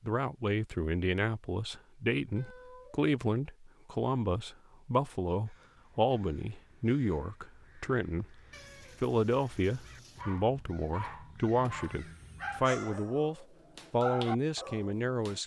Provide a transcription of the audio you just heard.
The route lay through Indianapolis, Dayton, Cleveland, Columbus, Buffalo, Albany, New York, Trenton, Philadelphia, and Baltimore to Washington. Fight with the wolf. Following this came a narrow escape